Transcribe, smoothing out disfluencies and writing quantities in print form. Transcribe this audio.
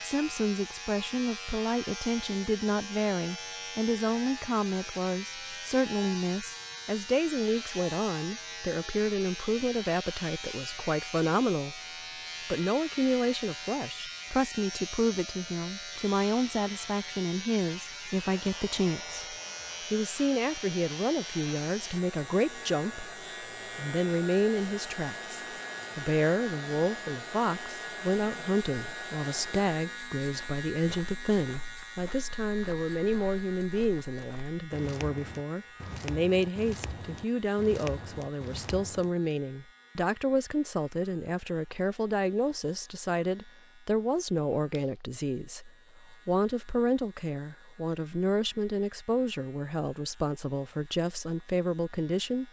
Simpson's expression of polite attention did not vary, and his only comment was, "Certainly, miss." As days and weeks went on, there appeared an improvement of appetite that was quite phenomenal, but no accumulation of flesh. "Trust me to prove it to him, to my own satisfaction and his, if I get the chance." He was seen after he had run a few yards to make a great jump, and then remain in his tracks. The bear, the wolf, and the fox went out hunting, while the stag grazed by the edge of the fen. By this time there were many more human beings in the land than there were before, and they made haste to hew down the oaks while there were still some remaining. The doctor was consulted, and after a careful diagnosis decided there was no organic disease. Want of parental care, want of nourishment and exposure were held responsible for Jeff's unfavorable condition